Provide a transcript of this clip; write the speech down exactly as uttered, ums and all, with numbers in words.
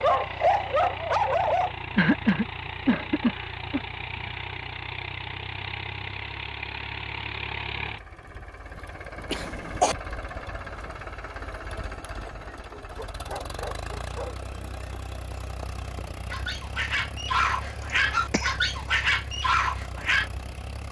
(no speech)